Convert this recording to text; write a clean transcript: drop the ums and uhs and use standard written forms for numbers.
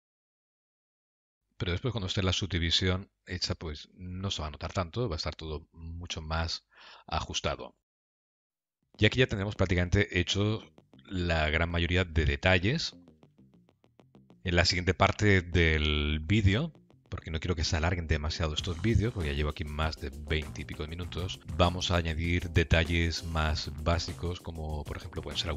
Pero después cuando esté la subdivisión hecha, pues no se va a notar tanto, va a estar todo mucho más ajustado. Y aquí ya tenemos prácticamente hecho la gran mayoría de detalles. En la siguiente parte del vídeo, porque no quiero que se alarguen demasiado estos vídeos, porque ya llevo aquí más de 20 y pico de minutos, vamos a añadir detalles más básicos, como por ejemplo pueden ser